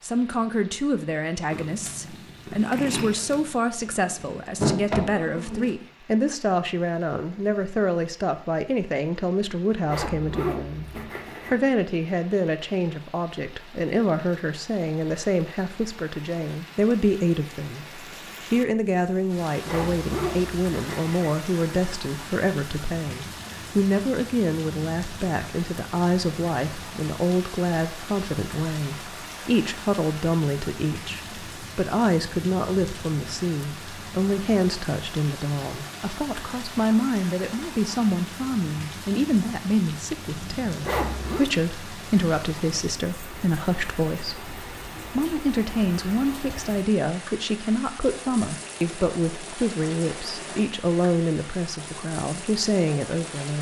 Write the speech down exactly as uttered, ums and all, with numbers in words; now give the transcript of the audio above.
Some conquered two of their antagonists, and others were so far successful as to get the better of three. In this style she ran on, never thoroughly stopped by anything till Mister Woodhouse came into the room. Her vanity had then a change of object, and Emma heard her saying in the same half-whisper to Jane, there would be eight of them. Here in the gathering light were waiting eight women or more who were destined forever to pain, who never again would laugh back into the eyes of life in the old glad, confident way. Each huddled dumbly to each, but eyes could not lift from the sea. Only hands touched in the dawn. A thought crossed my mind that it might be someone from me, and even that made me sick with terror. Richard, interrupted his sister, in a hushed voice. Mamma entertains one fixed idea which she cannot put from her. But with quivering lips, each alone in the press of the crowd, was saying it over and over.